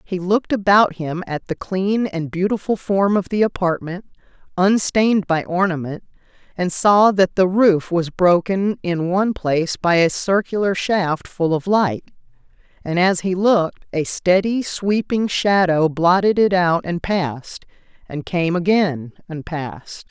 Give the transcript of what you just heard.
He looked about him at the clean and beautiful form of the apartment, unstained by ornament, and saw that the roof was broken in one place by a circular shaft full of light. And as he looked, a steady, sweeping shadow blotted it out and passed, and came again and passed.